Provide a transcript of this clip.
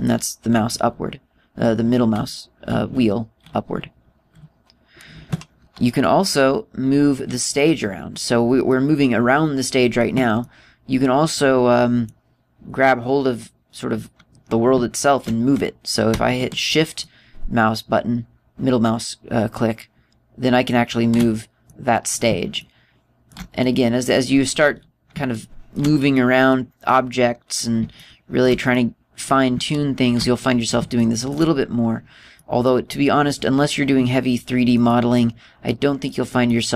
and that's the mouse upward, the middle mouse wheel upward. You can also move the stage around. So we're moving around the stage right now. You can also grab hold of sort of the world itself and move it. So if I hit Shift mouse button, middle mouse click, then I can actually move that stage. And again, as you start kind of moving around objects and really trying to fine-tune things, you'll find yourself doing this a little bit more. Although, to be honest, unless you're doing heavy 3D modeling, I don't think you'll find yourself